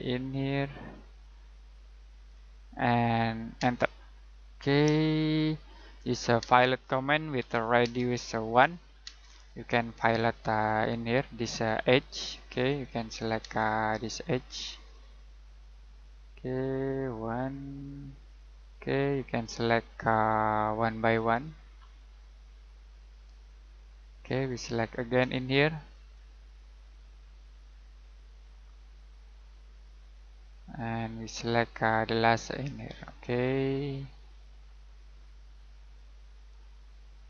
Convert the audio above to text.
in here and enter. Okay, it's a pilot command with a radius 1. You can pilot in here this edge. Okay, you can select this edge. Okay, 1. Okay, you can select 1 by 1. Okay, we select again in here. And we select the last in here. Okay.